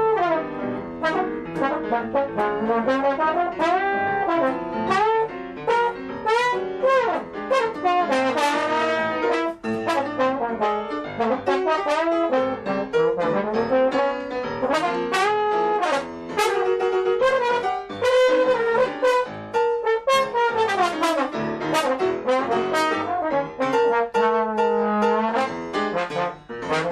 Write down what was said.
(no speech)